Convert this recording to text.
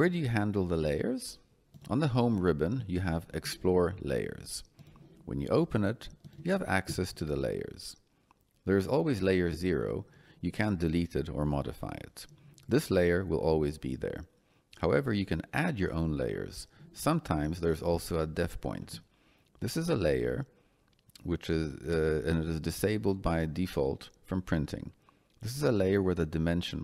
Where do you handle the layers? On the home ribbon, you have Explore Layers. When you open it, you have access to the layers. There is always layer 0. You can't delete it or modify it. This layer will always be there. However, you can add your own layers. Sometimes there's also a def point. This is a layer which is and it is disabled by default from printing. This is a layer with a dimension